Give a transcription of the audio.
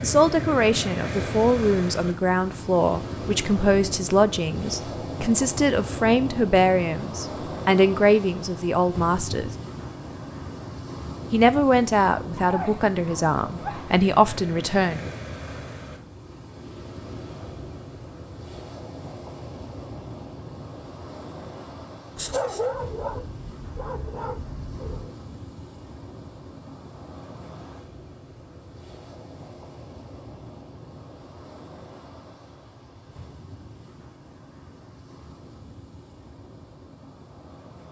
The sole decoration of the 4 rooms on the ground floor, which composed his lodgings, consisted of framed herbariums and engravings of the old masters. He never went out without a book under his arm, and he often returned.